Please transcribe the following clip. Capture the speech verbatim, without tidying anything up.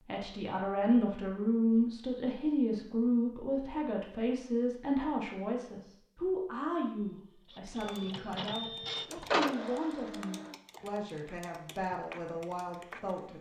At the other end of the room stood a hideous group with haggard faces and harsh voices. "Who are you?" I suddenly cried out. "What do you want of me?" "Pleasure to have battle with a wild foe to